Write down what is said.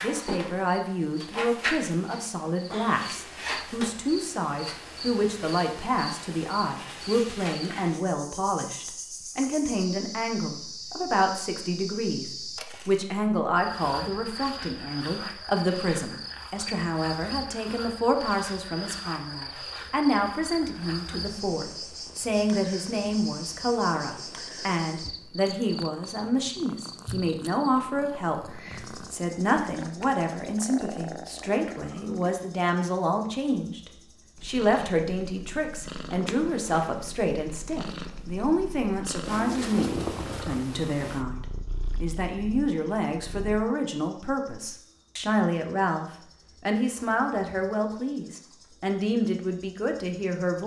This paper I viewed through a prism of solid glass, whose two sides through which the light passed to the eye were plain and well polished, and contained an angle of about 60 degrees, which angle I called the refracting angle of the prism. Esther, however, had taken the 4 parcels from his comrade, and now presented him to the 4th, saying that his name was Kalara, and that he was a machinist. He made no offer of help, said nothing whatever in sympathy. Straightway was the damsel all changed. She left her dainty tricks and drew herself up straight and stiff. The only thing that surprises me, turning to their kind, is that you use your legs for their original purpose. Shyly at Ralph, and he smiled at her well pleased, and deemed it would be good to hear her voice.